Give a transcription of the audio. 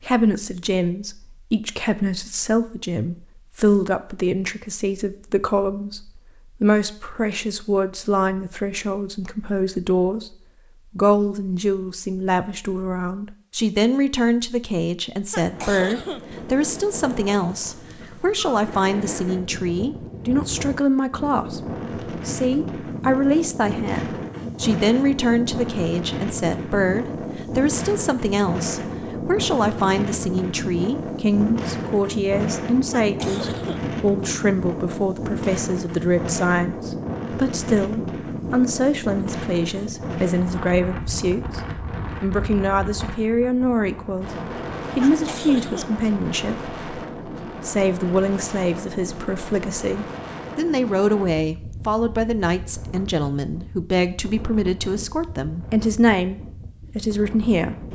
cabinets of gems, each cabinet itself a gem, filled up with the intricacies of the columns. The most precious woods line the thresholds and compose the doors. Gold and jewels seem lavished all around. She then returned to the cage and said, "Bird, there is still something else. Where shall I find the singing tree?" "Do not struggle in my clasp. See, I release thy hand." She then returned to the cage and said, "Bird, there is still something else. Where shall I find the singing tree?" Kings, courtiers, and sages all trembled before the professors of the dread science. But still, unsocial in his pleasures as in his graver pursuits, and brooking neither superior nor equals, he admitted few to his companionship, save the willing slaves of his profligacy. Then they rode away, followed by the knights and gentlemen, who begged to be permitted to escort them. "And his name? It is written here."